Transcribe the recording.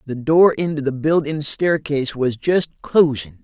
The door into the built-in staircase was just closing.